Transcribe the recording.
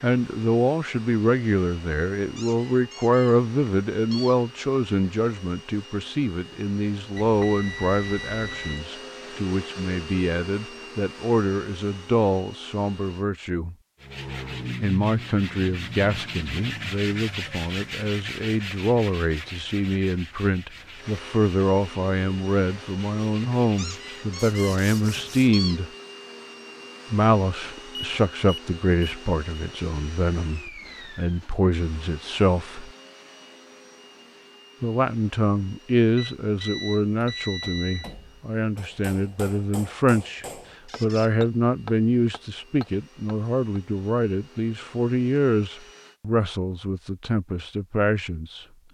and though all should be regular there, it will require a vivid and well-chosen judgment to perceive it in these low and private actions, to which may be added that order is a dull, sombre virtue. In my country of Gascony, they look upon it as a drollery to see me in print. The further off I am read from my own home, the better I am esteemed. Malice sucks up the greatest part of its own venom, and poisons itself. The Latin tongue is, as it were, natural to me. I understand it better than French, but I have not been used to speak it, nor hardly to write it, these 40 years. Wrestles with the tempest of passions.